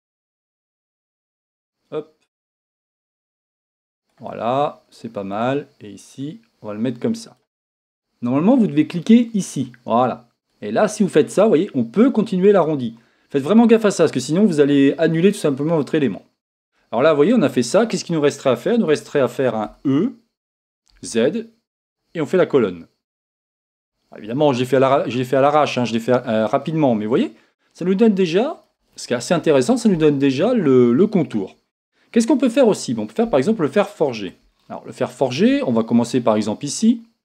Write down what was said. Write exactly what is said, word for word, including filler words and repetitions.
Hop. Voilà, c'est pas mal. Et ici, on va le mettre comme ça. Normalement, vous devez cliquer ici. Voilà. Et là, si vous faites ça, vous voyez, on peut continuer l'arrondi. Faites vraiment gaffe à ça, parce que sinon, vous allez annuler tout simplement votre élément. Alors là, vous voyez, on a fait ça. Qu'est-ce qu'il nous resterait à faire? Il nous resterait à faire un E, Z, et on fait la colonne. Alors, évidemment, j'ai fait à l'arrache, hein, je l'ai fait euh, rapidement, mais vous voyez, ça nous donne déjà, ce qui est assez intéressant, ça nous donne déjà le, le contour. Qu'est-ce qu'on peut faire aussi? On peut faire par exemple le fer forgé. Alors le fer forgé, on va commencer par exemple ici.